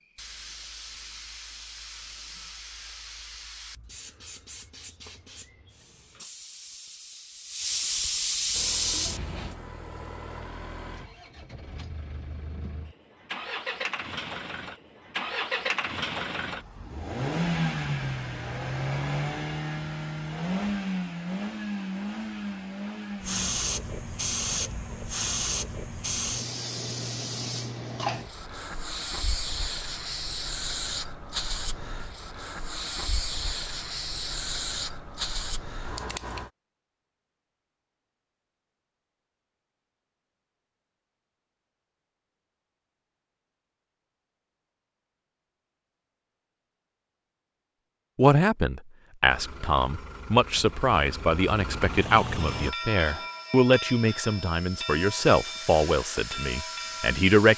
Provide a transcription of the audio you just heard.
"What happened?" asked Tom, much surprised by the unexpected outcome of the affair. "We'll let you make some diamonds for yourself," Folwell said to me, and he directed